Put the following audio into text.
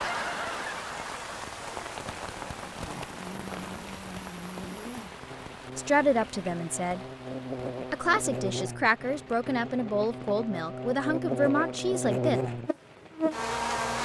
Strutted up to them and said, "A classic dish is crackers broken up in a bowl of cold milk with a hunk of Vermont cheese like this."